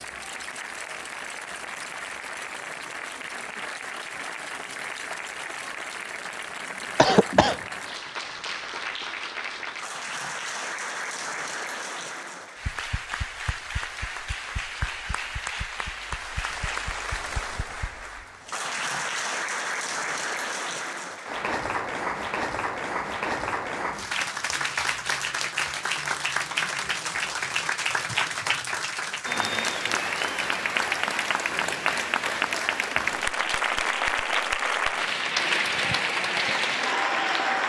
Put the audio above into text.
(no speech)